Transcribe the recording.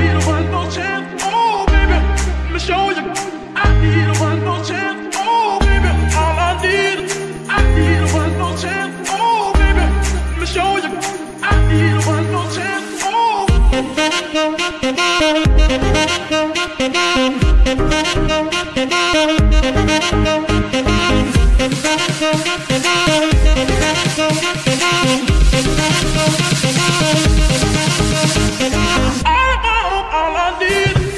(no speech)